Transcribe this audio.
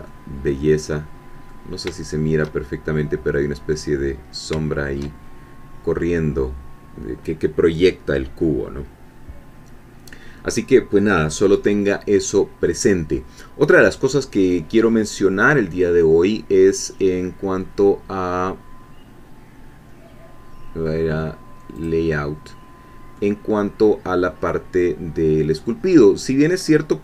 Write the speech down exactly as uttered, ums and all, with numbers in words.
belleza. No sé si se mira perfectamente, pero hay una especie de sombra ahí corriendo que, que proyecta el cubo, ¿no? Así que pues nada, solo tenga eso presente. Otra de las cosas que quiero mencionar el día de hoy es en cuanto a, a layout, en cuanto a la parte del esculpido. Si bien es cierto